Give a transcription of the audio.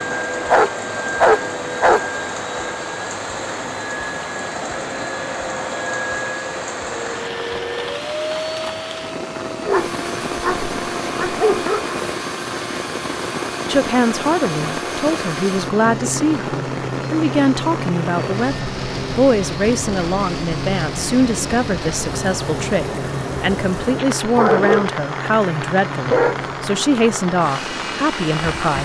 Shook hands heartily, told her he was glad to see her, and began talking about the weather. Boys racing along in advance soon discovered this successful trick, and completely swarmed around her, howling dreadfully, so she hastened off, happy in her pride.